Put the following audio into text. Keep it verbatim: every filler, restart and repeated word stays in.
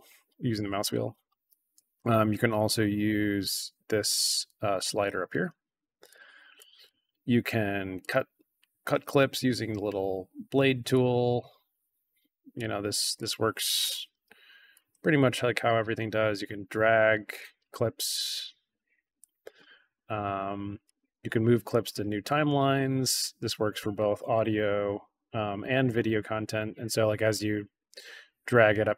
using the mouse wheel. Um, you can also use this uh, slider up here. You can cut cut clips using the little blade tool. You know, this this works pretty much like how everything does. You can drag clips. Um, you can move clips to new timelines. This works for both audio um, and video content. And so like as you drag it up